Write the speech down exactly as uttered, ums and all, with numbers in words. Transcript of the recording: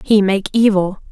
He make evil.